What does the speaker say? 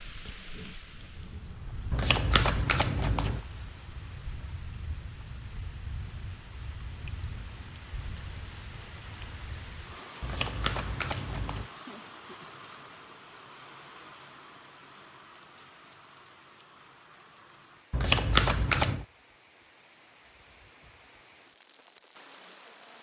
(no speech)